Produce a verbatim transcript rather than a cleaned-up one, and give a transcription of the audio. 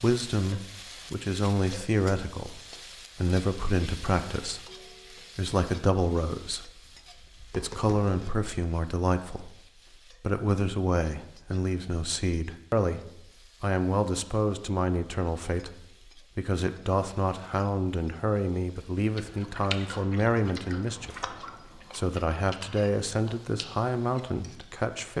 Wisdom which is only theoretical and never put into practice is like a double rose. Its color and perfume are delightful, but it withers away and leaves no seed. Verily, I am well disposed to mine eternal fate, because it doth not hound and hurry me, but leaveth me time for merriment and mischief, so that I have today ascended this high mountain to catch fish.